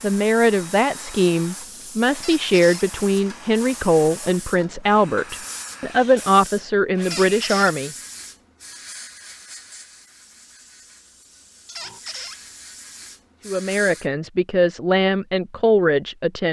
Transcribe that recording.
The merit of that scheme must be shared between Henry Cole and Prince Albert, of an officer in the British Army. To Americans, because Lamb and Coleridge attended